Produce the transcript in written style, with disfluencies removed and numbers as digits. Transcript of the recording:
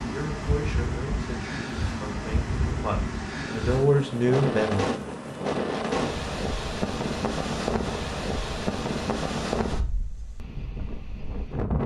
Your voice notes that something. What? The door's new then.